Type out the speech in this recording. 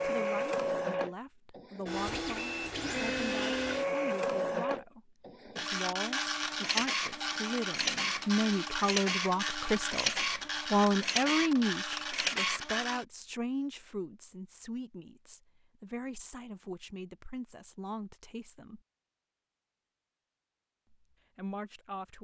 To the right and left of the waterfall opened up a wonderful grotto. Its walls and arches glittering with many-colored rock crystals, while in every niche were spread out strange fruits and sweetmeats, the very sight of which made the princess long to taste them, and marched off to